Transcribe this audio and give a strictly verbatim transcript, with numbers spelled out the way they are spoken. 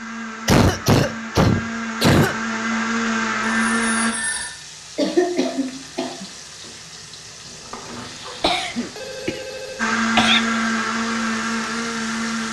(no speech)